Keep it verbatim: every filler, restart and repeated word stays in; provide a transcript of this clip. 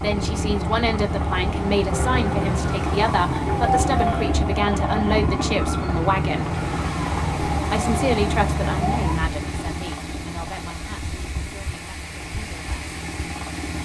Then she seized one end of the plank and made a sign for him to take the other, but the stubborn creature began to unload the chips from the wagon. "I sincerely trust that I may, madam," said he, "and I'll bet my hat